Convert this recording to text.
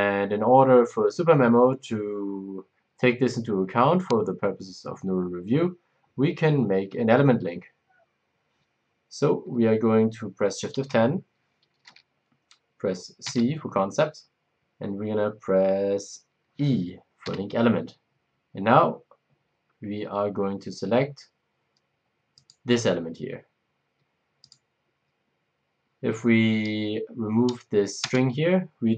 And in order for SuperMemo to take this into account for the purposes of neural review, we can make an element link. So we are going to press Shift F10, press C for concept, and we're going to press E for link element. And now we are going to select this element here. If we remove this string here, we